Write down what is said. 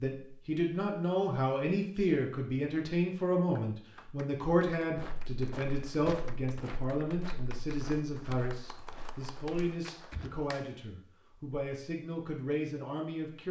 that he did not know how any fear could be entertained for a moment when the court had to defend itself against the Parliament and the citizens of Paris, His Holiness the Coadjutor, who by a signal could raise an army of